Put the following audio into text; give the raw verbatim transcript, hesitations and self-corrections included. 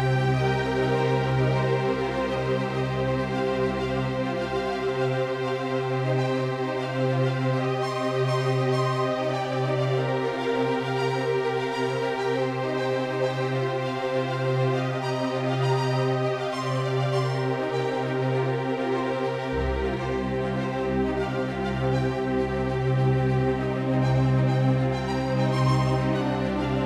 (no speech)